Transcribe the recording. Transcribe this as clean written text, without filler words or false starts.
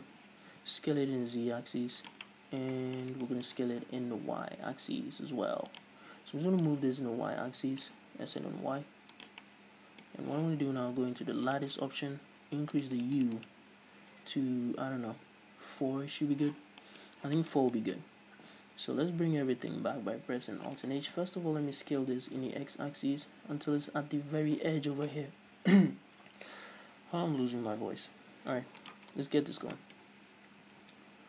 scale it in the z-axis, and we're going to scale it in the y-axis as well. So I'm going to move this in the y-axis, SN on Y. And what I'm going to do now, go into the lattice option, increase the U to, I don't know, 4 should be good. I think 4 will be good. So let's bring everything back by pressing Alt and H. First of all, let me scale this in the x-axis until it's at the very edge over here. I'm losing my voice. Alright, let's get this going.